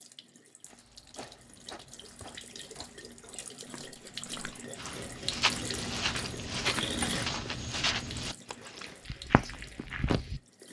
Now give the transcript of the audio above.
(no speech)